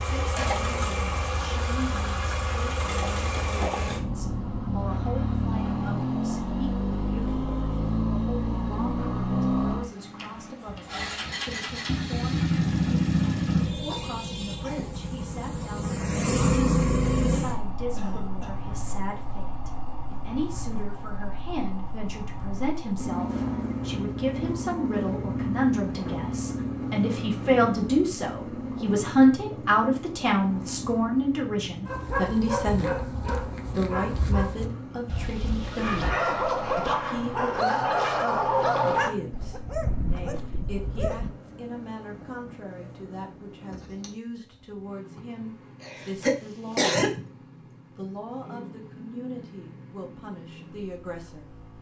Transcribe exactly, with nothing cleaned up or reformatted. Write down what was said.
Six amazing, shiny leaves floating in the breeze, while a whole flight of others, equally beautiful, were holding long garlands of roses crossed above a boat so they could perform a beauty pageant. Before crossing the bridge, he sat down on the bank of the stream and sighed dismally over his sad fate. If any suitor for her hand ventured to present himself, she would give him some riddle or conundrum to guess, and if he failed to do so, he was hunted out of the town with scorn and derision. seventy-seven. The right method of treating criminals. If he addresses others, he gives. Nay, if he acts in a manner contrary to that which has been used towards him, this is law. The law of the community will punish the aggressor.